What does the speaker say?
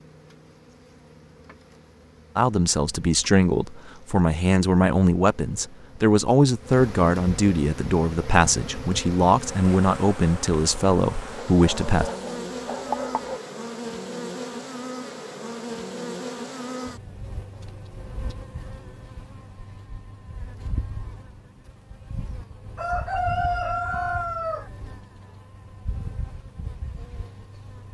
allowed themselves to be strangled, for my hands were my only weapons. There was always a third guard on duty at the door of the passage, which he locked and would not open till his fellow, who wished to pass,